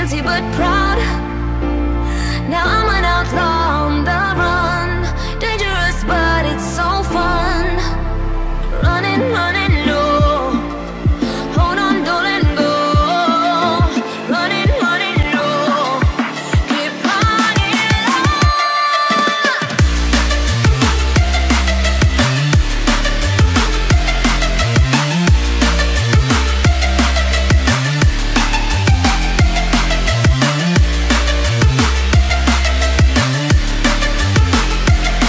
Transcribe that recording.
guilty but proud. Now I'm an outlaw on the run. Dangerous but it's so fun. Running, running low. Hold on, don't let go. Running, running low. Keep running